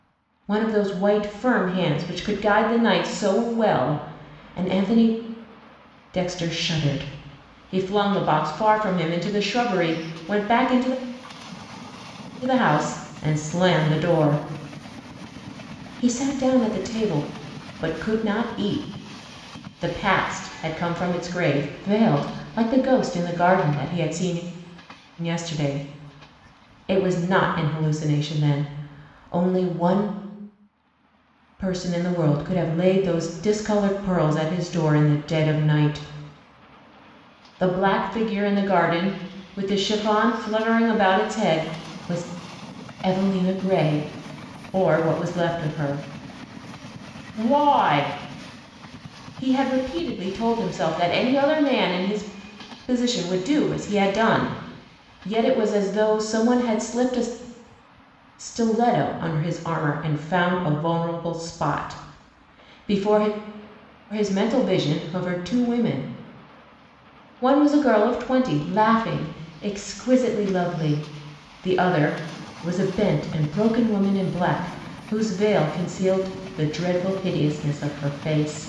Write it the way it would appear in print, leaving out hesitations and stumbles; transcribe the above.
one of those white, firm hands which could guide the knight so well, and Anthony Dexter shuddered. He flung the box far from him into the shrubbery, went back into the house, and slammed the door. He sat down at the table, but could not eat. The past had come from its grave, veiled, like the ghost in the garden that he had seen yesterday. It was not an hallucination then. Only one person in the world could have laid those discolored pearls at his door in the dead of night. The black figure in the garden, with the chiffon fluttering about its head, was Evelina Gray, or what was left of her. Why? He had repeatedly told himself that any other man in his position would do as he had done. Yet it was as though someone had slipped a stiletto under his armor and found a vulnerable spot. Before his mental vision hovered two women. One was a girl of 20, laughing, exquisitely lovely. The other was a bent and broken woman in black, whose veil concealed the dreadful hideousness of her face.